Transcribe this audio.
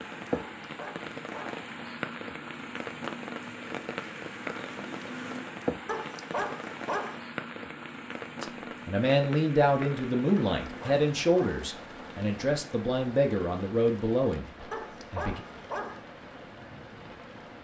And a man leaned out into the moonlight, head and shoulders, and addressed the blind beggar on the road below him.